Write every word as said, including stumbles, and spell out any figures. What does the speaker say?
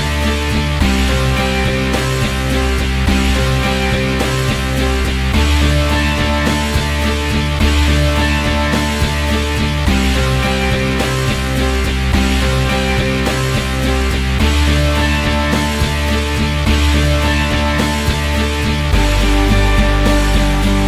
(no speech)